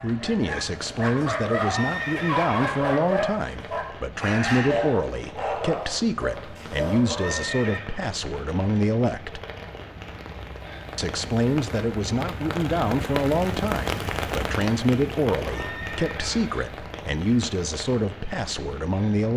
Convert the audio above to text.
Rutinius explains that it was not written down for a long time, but transmitted orally, kept secret, and used as a sort of password among the elect. Explains that it was not written down for a long time, but transmitted orally, kept secret, and used as a sort of password among the elect.